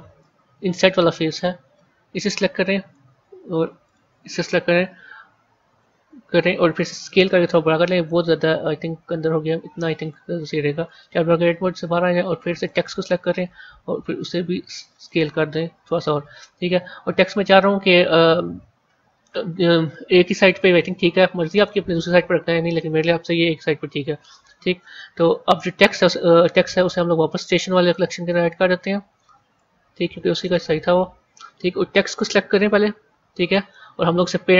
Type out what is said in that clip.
Insert वाला face है, इसे सिलेक्ट करें और इसे सिलेक्ट करें और फिर स्केल करके थोड़ा बड़ा कर लें। बहुत ज़्यादा आई थिंक अंदर हो गया, इतना आई थिंक सही रहेगा। कैमरा के रेड मोड से बाहर आ जाए और फिर से टेक्स्ट को सिलेक्ट करें और फिर उसे भी स्केल कर दें थोड़ा सा और, ठीक है। और टेक्स्ट में चाह रहा हूँ कि एक ही साइड पे आई थिंक ठीक है, मर्जी आपकी अपनी दूसरी साइड पर रखना है नहीं, लेकिन मेरे लिए आपसे ये एक साइड पर ठीक है, ठीक। तो अब जो टेक्स्ट है उसे हम लोग वापस स्टेशन वाले कलेक्शन के अंदर ऐड कर देते हैं, ठीक, क्योंकि उसी का सही था वो, ठीक। और टेक्स्ट को सिलेक्ट करें पहले, ठीक है, और हम लोग से